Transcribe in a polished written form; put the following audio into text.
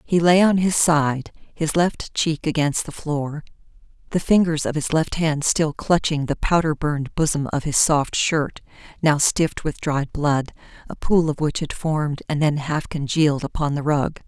He lay on his side, his left cheek against the floor, the fingers of his left hand still clutching the powder-burned bosom of his soft shirt, now stiffed with dried blood, a pool of which had formed and then half congealed upon the rug.